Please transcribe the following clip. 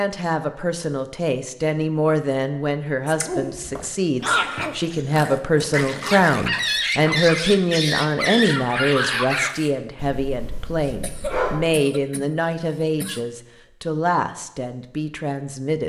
can't have a personal taste any more than when her husband succeeds, she can have a personal crown, and her opinion on any matter is rusty and heavy and plain, made in the night of ages to last and be transmitted.